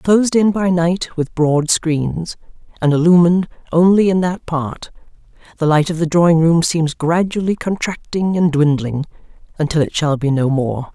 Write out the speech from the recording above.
closed in by night with broad screens, and illumined only in that part, the light of the drawing-room seems gradually contracting and dwindling, until it shall be no more.